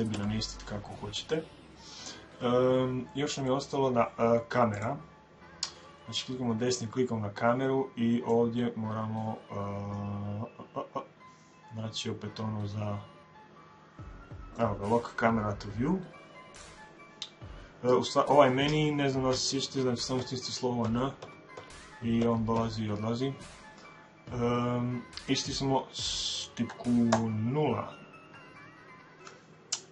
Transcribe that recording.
sebi namjestiti kako hoćete. Još nam je ostalo kamera. Znači klikamo desnim klikom na kameru i ovdje moramo naći opet ono za lock camera to view. Ovaj meni, ne znam da se sjećate, znači samo stisnite slovo N i on dolazi i odlazi. I stisnemo tipku 0.